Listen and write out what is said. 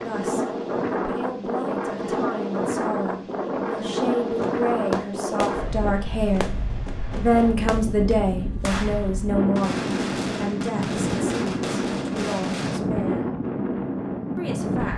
Thus, the pale blight of time and sorrow will shade with gray her soft dark hair. Then comes the day that knows no more, and death succeeds to all despair. Curious fact.